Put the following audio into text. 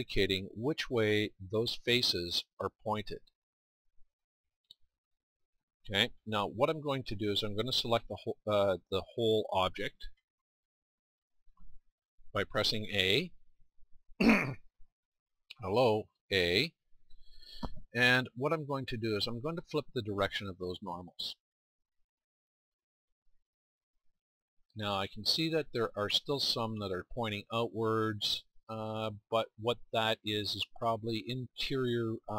indicating which way those faces are pointed. Okay, now what I'm going to do is I'm going to select the whole object by pressing A. Hello, A. And what I'm going to do is I'm going to flip the direction of those normals. Now I can see that there are still some that are pointing outwards, but what that is probably interior